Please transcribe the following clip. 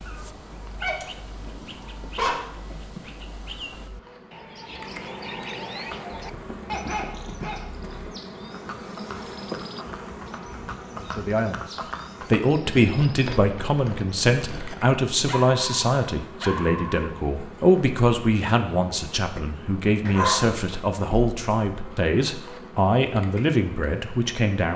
To the islands. They ought to be hunted by common consent out of civilized society, said Lady Delacour. Oh, because we had once a chaplain who gave me a surfeit of the whole tribe days, I and the living bread which came down